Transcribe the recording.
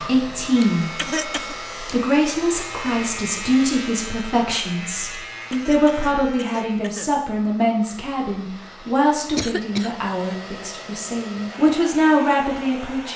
18. The greatness of Christ is due to his perfections. They were probably having their supper in the men's cabin whilst awaiting the hour fixed for sailing, which was now rapidly approaching.